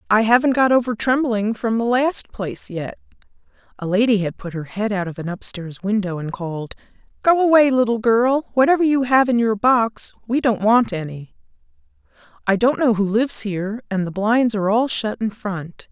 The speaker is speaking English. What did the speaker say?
I haven't got over trembling from the last place yet." A lady had put her head out of an upstairs window and called, "Go away, little girl. Whatever you have in your box, we don't want any." I don't know who lives here, and the blinds are all shut in front.